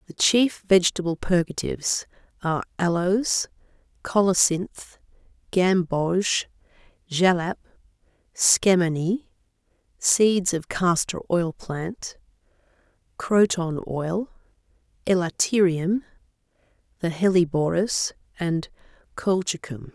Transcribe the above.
The chief vegetable purgatives are aloes, colocynth, gamboge, jalap, scammony, seeds of castor oil plant, croton oil, elaterium, the helleborus, and colchicum.